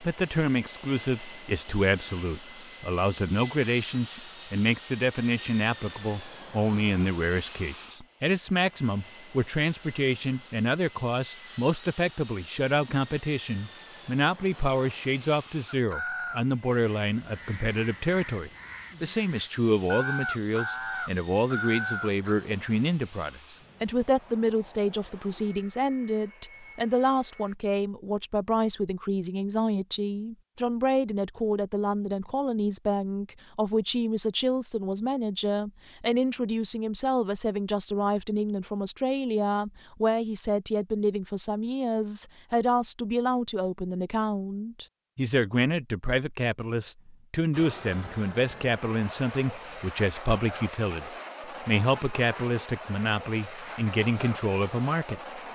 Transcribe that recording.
but the term exclusive is too absolute, allows of no gradations, and makes the definition applicable only in the rarest cases. At its maximum, where transportation and other costs most effectively shut out competition, monopoly power shades off to zero on the borderline of competitive territory. The same is true of all the materials and of all the grades of labor entering into products. And with that, the middle stage of the proceedings ended, and the last one came, watched by Bryce with increasing anxiety. John Braden had called at the London and Colonies Bank, of which he, Mr. Chilston, was manager, and introducing himself as having just arrived in England from Australia, where he said he had been living for some years, had asked to be allowed to open an account. These are granted to private capitalists to induce them to invest capital in something which has public utility, may help a capitalistic monopoly in getting control of a market.